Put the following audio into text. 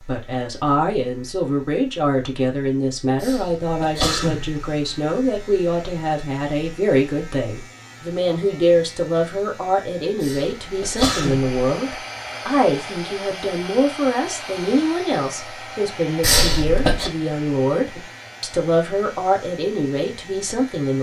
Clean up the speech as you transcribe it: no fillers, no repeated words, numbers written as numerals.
But as I and Silverbridge are together in this matter, I thought I'd just let your Grace know that we ought to have had a very good thing. The man who dares to love her ought at any rate to be something in the world. I think you have done more for us than anyone else, whispered Miss de Vere to the young lord. To love her ought at any rate to be something in the